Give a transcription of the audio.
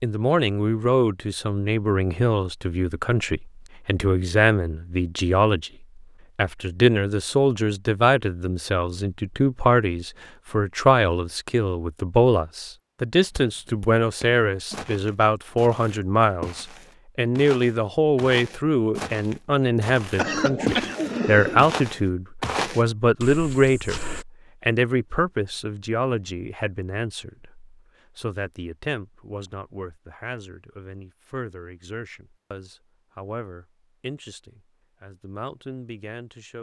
In the morning, we rode to some neighboring hills to view the country and to examine the geology. After dinner, the soldiers divided themselves into 2 parties for a trial of skill with the bolas. The distance to Buenos Aires is about 400 miles, and nearly the whole way through an uninhabited country. Their altitude was but little greater, and every purpose of geology had been answered, so that the attempt was not worth the hazard of any further exertion. It was, however, interesting, as the mountain began to show